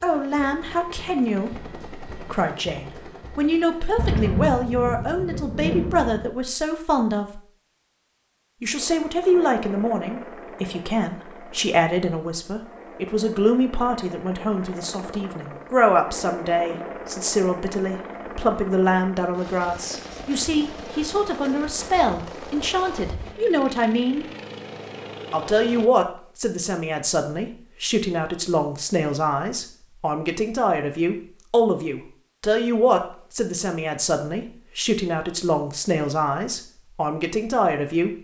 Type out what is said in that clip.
"Oh, Lamb, how can you?" cried Jane, "when you know perfectly well you are our own little baby brother that we're so fond of." "You shall say whatever you like in the morning, if you can," she added in a whisper. It was a gloomy party that went home through the soft evening. "Grow up some day," said Cyril bitterly, plumping the lamb down on the grass. "You see, he's sort of under a spell. Enchanted. You know what I mean." "I'll tell you what," said the Psammead suddenly, shooting out its long snail's eyes. "I'm getting tired of you. All of you. Tell you what," said the Psammead suddenly, shooting out its long snail's eyes. "I'm getting tired of you.